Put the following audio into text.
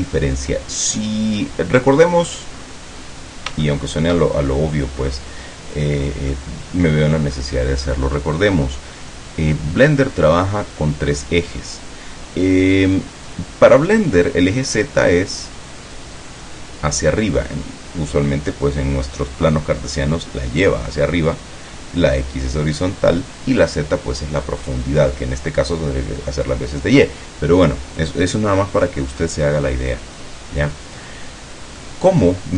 diferencia. Si recordemos, y aunque suene a lo obvio, pues me veo en la necesidad de hacerlo. Recordemos, Blender trabaja con 3 ejes. Para Blender el eje Z es hacia arriba. Usualmente pues en nuestros planos cartesianos la lleva hacia arriba, la X es horizontal y la Z pues es la profundidad, que en este caso tendría que hacer las veces de Y. Pero bueno, eso nada más para que usted se haga la idea, ¿ya? ¿Cómo